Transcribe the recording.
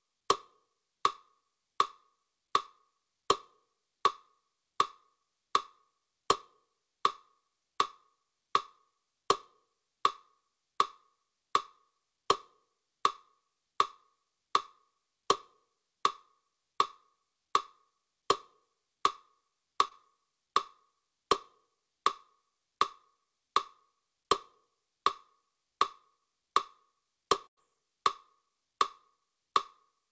(no speech)